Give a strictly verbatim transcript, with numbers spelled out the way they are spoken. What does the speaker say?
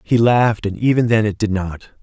He laughed, and even then it did not.